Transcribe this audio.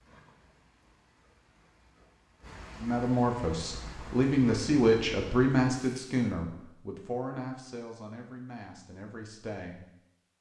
Metamorphose, leaving the Sea Witch a 3-masted schooner with 4.5 sails on every mast and every stay.